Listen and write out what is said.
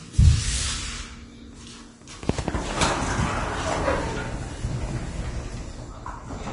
(no speech)